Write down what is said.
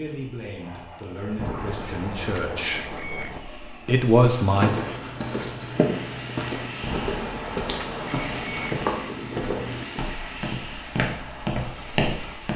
Really blame the learned Christian church. It was my